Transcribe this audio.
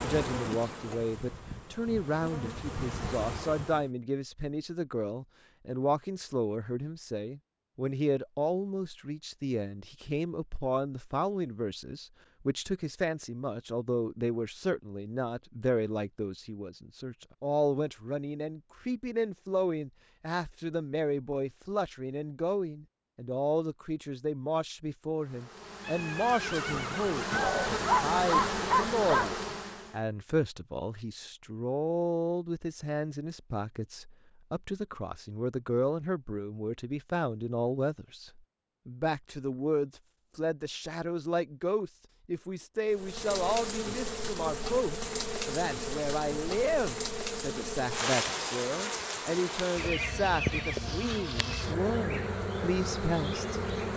The gentleman walked away, but turning round a few paces off, saw Diamond give his penny to the girl, and walking slower, heard him say, when he had almost reached the end, he came upon the following verses, which took his fancy much, although they were certainly not very like those he was in search of. All went running and creeping and flowing after the merry boy, fluttering and going. And all the creatures they marched before him, and marshalled him home, high to glory. And first of all he strolled with his hands in his pockets up to the crossing where the girl and her broom were to be found in all weathers. Back to the woods fled the shadows like ghosts. If we stay we shall all be missed from our post. That's where I live, said the sack-backed squirrel, and he turned his sack with a swing and a swirl. Leaves fast,